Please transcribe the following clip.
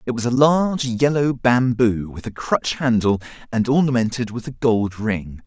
It was a large yellow bamboo with a crutch handle and ornamented with a gold ring.